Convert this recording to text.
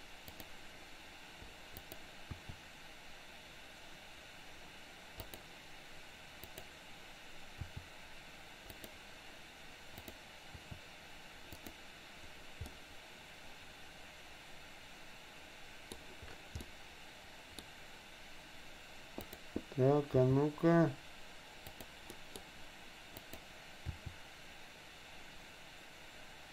Так, а ну-ка.